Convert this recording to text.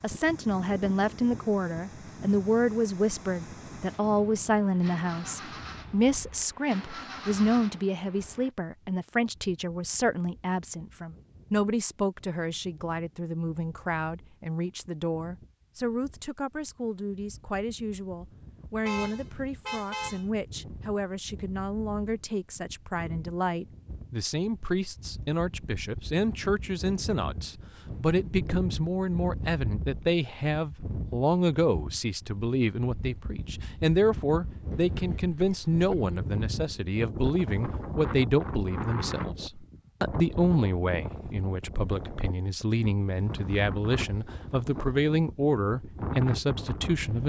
A sentinel had been left in the corridor, and the word was whispered that all was silent in the house. Miss Scrimp was known to be a heavy sleeper, and the French teacher was certainly absent from. Nobody spoke to her as she glided through the moving crowd and reached the door. So Ruth took up her school duties quite as usual, wearing one of the pretty frocks in which, however, she could no longer take such pride and delight. The same priests and archbishops and churches and synods, but it becomes more and more evident that they have long ago ceased to believe in what they preach, and therefore they can convince no one of the necessity of believing what they don't believe themselves. Not the only way in which public opinion is leading men to the abolition of the prevailing order and the substitution of